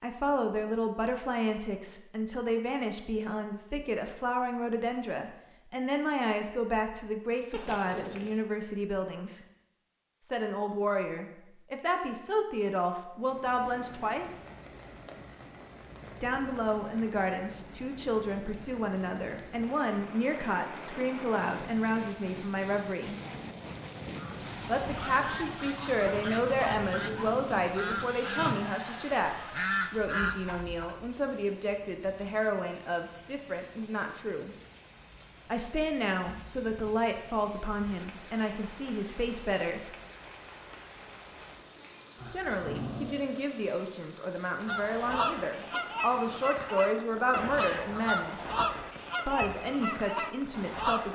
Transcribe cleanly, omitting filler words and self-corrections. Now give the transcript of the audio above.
I followed their little butterfly antics until they vanish behind the thicket of flowering rhododendra, and then my eyes go back to the great facade of the university buildings. Said an old warrior, "If that be so, Theodulf, wilt thou blench twice?" Down below in the gardens, 2 children pursue one another, and one, near caught, screams aloud and rouses me from my reverie. Let the captious be sure they know their Emmas as well as I do before they tell me how she should act, wrote Eugene O'Neill when somebody objected that the heroine of Different was not true. I stand now so that the light falls upon him, and I can see his face better. Generally, he didn't give the oceans or the mountains very long either. All the short stories were about murder and madness. But of any such intimate self